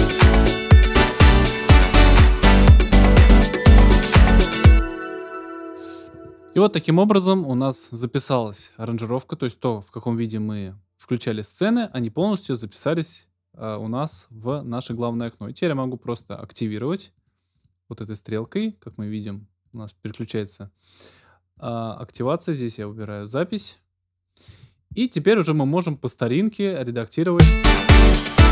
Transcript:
И вот таким образом у нас записалась аранжировка, то есть то, в каком виде мы включали сцены, они полностью записались у нас в наше главное окно. И теперь я могу просто активировать вот этой стрелкой, как мы видим, у нас переключается активация. Здесь я выбираю запись. И теперь уже мы можем по старинке редактировать